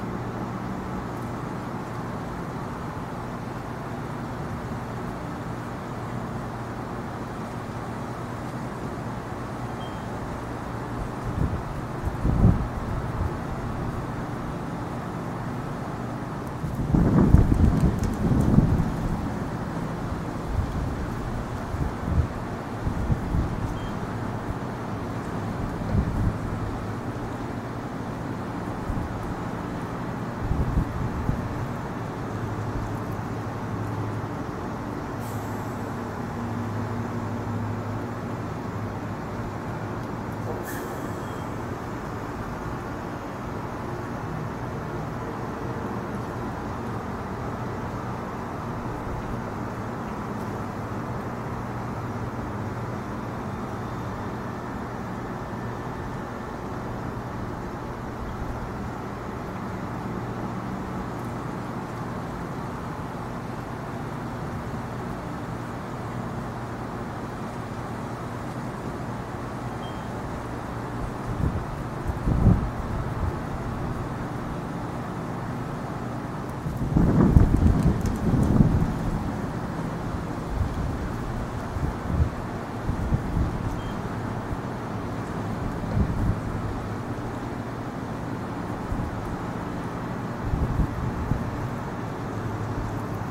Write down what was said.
(no speech)